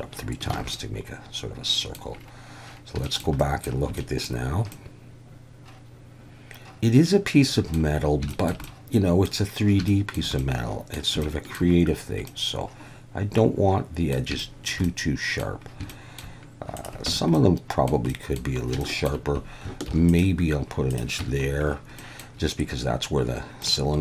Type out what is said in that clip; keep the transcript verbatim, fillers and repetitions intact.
up three times to make a sort of a circle. So let's go back and look at this now. It is a piece of metal, but, you know, it's a three D piece of metal. It's sort of a creative thing, so I don't want the edges too, too sharp. Uh, some of them probably could be a little sharper. Maybe I'll put an edge there, just because that's where the cylinder